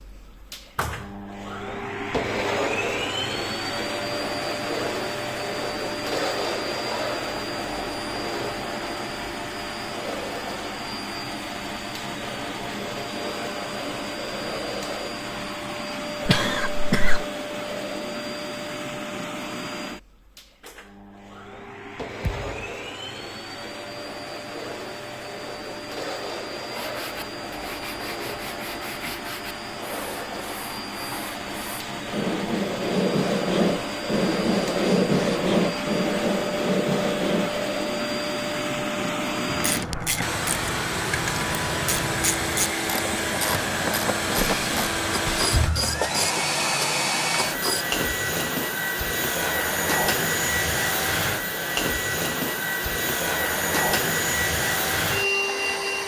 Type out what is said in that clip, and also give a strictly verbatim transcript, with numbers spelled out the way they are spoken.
(no speech)